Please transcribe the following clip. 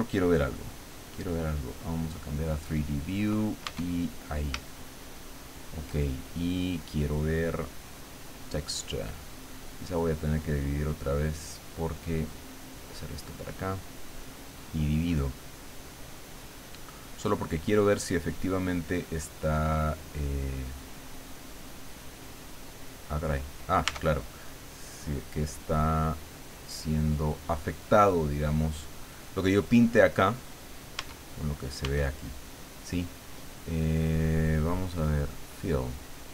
Quiero ver algo. Vamos a cambiar a 3D View y ahí. Ok, y quiero ver Texture. Quizá voy a tener que dividir otra vez porque voy a hacer esto para acá y divido. Solo porque quiero ver si efectivamente está... claro. Sí, que está siendo afectado, digamos, lo que yo pinte acá con lo que se ve aquí. ¿Sí? Vamos a ver. Fill.